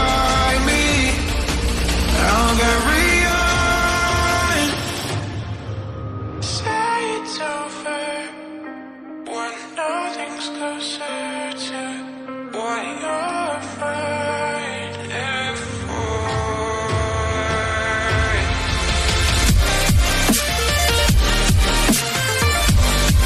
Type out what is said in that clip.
(no speech)